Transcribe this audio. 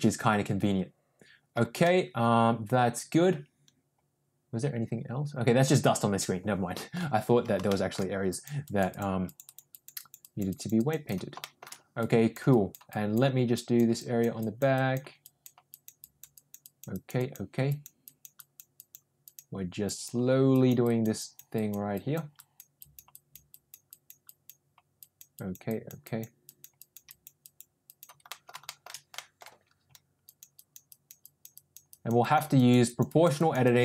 which is kind of convenient. Okay, that's good. Was there anything else? Okay, that's just dust on the screen. Never mind. I thought that there was actually areas that needed to be white painted. Okay, cool. And let me just do this area on the back. Okay, okay. We're just slowly doing this thing right here. Okay, okay. And we'll have to use proportional editing